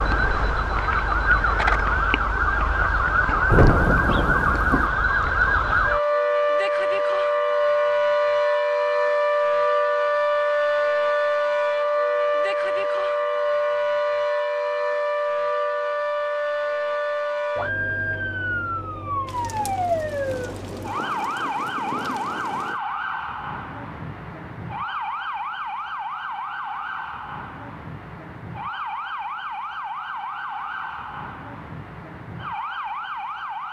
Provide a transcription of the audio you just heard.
(no speech)